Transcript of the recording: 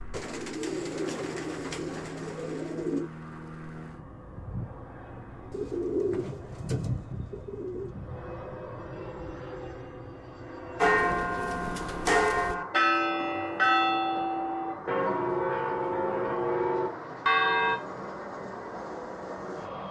(no speech)